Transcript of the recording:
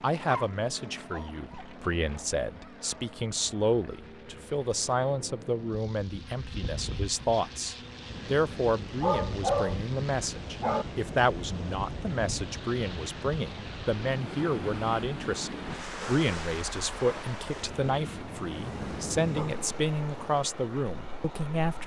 "I have a message for you," Brian said, speaking slowly to fill the silence of the room and the emptiness of his thoughts. Therefore, Brian was bringing the message. If that was not the message Brian was bringing, the men here were not interested. Brian raised his foot and kicked the knife free, sending it spinning across the room. "Looking after